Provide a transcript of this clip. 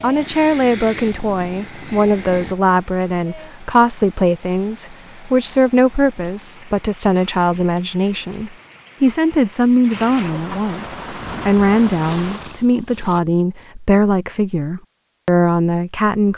On a chair lay a broken toy, one of those elaborate and costly playthings which serve no purpose but to stun a child's imagination. He scented some new development at once, and ran down to meet the trotting, bear-like figure on the cat and